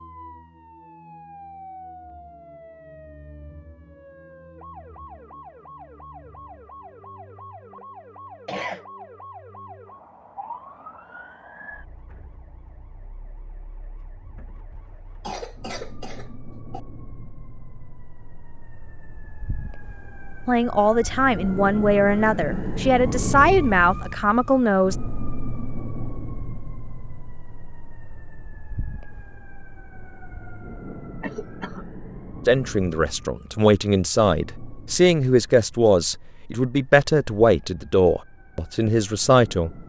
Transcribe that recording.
Playing all the time in one way or another. She had a decided mouth, a comical nose, entering the restaurant and waiting inside. Seeing who his guest was, it would be better to wait at the door. But in his recital,